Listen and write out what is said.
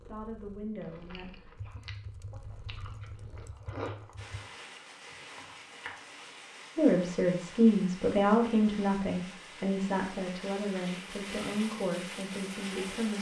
thought of the window and that. They were absurd schemes, but they all came to nothing, and he sat there to let events take their own course as they seemed determined